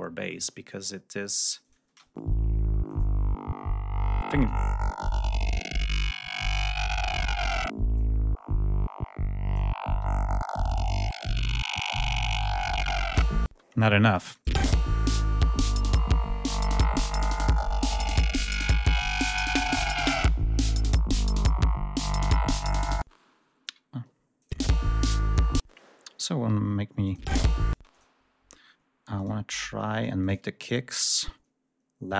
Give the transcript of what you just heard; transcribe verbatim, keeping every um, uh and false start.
for bass because it is. I think. Not enough. So want to make me. I want to try and make the kicks loud.